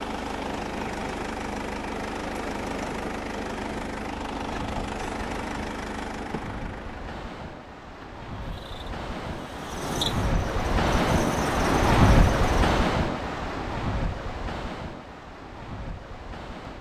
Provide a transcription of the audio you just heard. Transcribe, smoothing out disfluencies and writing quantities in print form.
(no speech)